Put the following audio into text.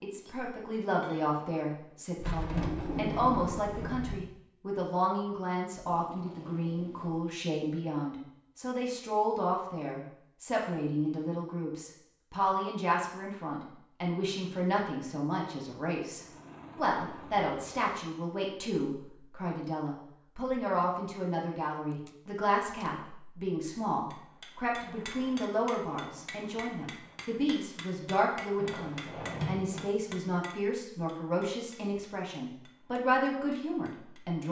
"It's perfectly lovely off there," said Polly, "and almost like the country," with a longing glance off into the green, cool shade beyond. So they strolled off there, separating into little groups, Polly and Jasper in front, and wishing for nothing so much as a race. "Well, that old statue will wait, too," cried Adela, pulling her off into another gallery. The Glass Cat, being small, crept between the lower bars and joined them. The beast was dark blue in color, and his face was not fierce nor ferocious in expression, but rather good humored and droll.